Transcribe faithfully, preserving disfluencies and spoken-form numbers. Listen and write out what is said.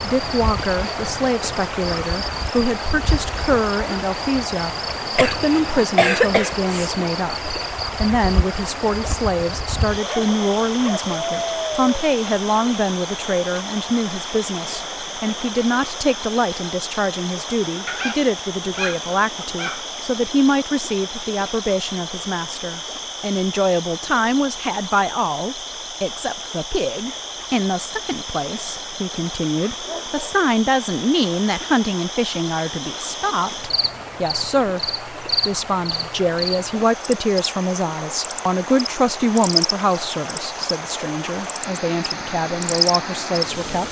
Dick Walker, the slave speculator, who had purchased Kerr and Althezia, put them in prison until his gang was made up, and then, with his forty slaves, started the New Orleans market. Pompey had long been with the trader and knew his business, and if he did not take delight in discharging his duty, he did it with a degree of alacrity, so that he might receive the approbation of his master. An enjoyable time was had by all, except the pig. In the second place, he continued, the sign doesn't mean that hunting and fishing are to be stopped. Yes, sir, responded Jerry as he wiped the tears from his eyes. On a good trusty woman for house service, said the stranger, as they entered the cabin where Walker's slaves were kept.